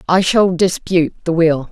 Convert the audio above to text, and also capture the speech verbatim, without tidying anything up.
I shall dispute the will.